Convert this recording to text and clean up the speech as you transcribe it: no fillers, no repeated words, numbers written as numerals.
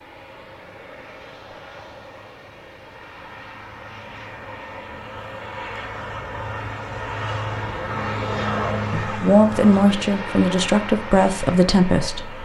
Warmth and moisture from the destructive breath of the tempest.